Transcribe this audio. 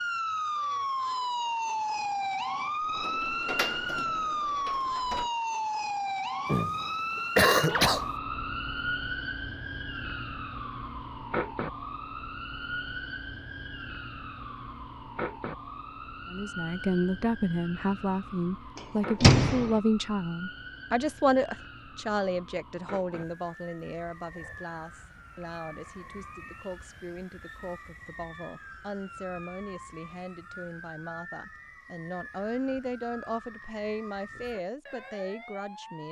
His neck and looked up at him, half laughing, like a beautiful, loving child. I just wanted... Charlie objected, holding the bottle in the air above his glass, loud as he twisted the corkscrew into the cork of the bottle, unceremoniously handed to him by Martha. And not only they don't offer to pay my fares, but they grudge me